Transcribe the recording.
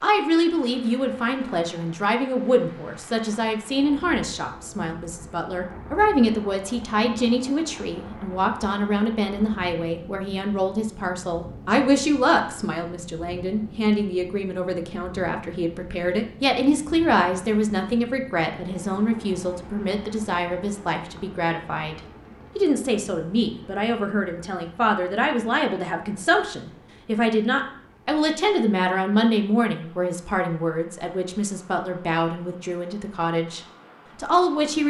I really believe you would find pleasure in driving a wooden horse, such as I have seen in harness shops, smiled Mrs. Butler. Arriving at the woods, he tied Ginny to a tree and walked on around a bend in the highway, where he unrolled his parcel. I wish you luck, smiled Mr. Langdon, handing the agreement over the counter after he had prepared it. Yet in his clear eyes there was nothing of regret at his own refusal to permit the desire of his life to be gratified. He didn't say so to me, but I overheard him telling Father that I was liable to have consumption if I did not. I will attend to the matter on Monday morning, were his parting words, at which Mrs. Butler bowed and withdrew into the cottage. To all of which he